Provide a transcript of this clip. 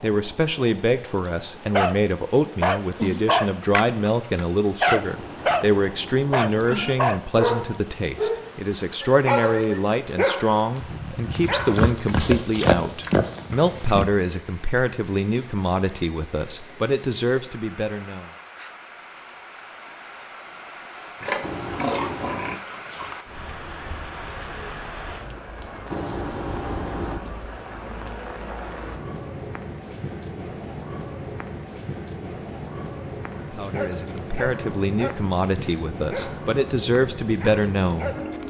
They were specially baked for us and were made of oatmeal with the addition of dried milk and a little sugar. They were extremely nourishing and pleasant to the taste. It is extraordinarily light and strong and keeps the wind completely out. Milk powder is a comparatively new commodity with us, but it deserves to be better known. Powder is a comparatively new commodity with us, but it deserves to be better known.